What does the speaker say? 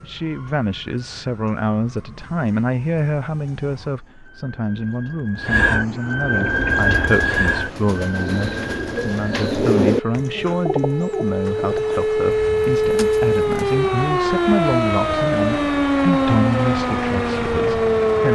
She vanishes several hours at a time, and I hear her humming to herself, sometimes in one room, sometimes in another. I hope Miss Flora knows the matter thoroughly, for I'm sure I do not know how to help her. Instead of advertising, I will set my long locks and on and don my slip-shod slippers.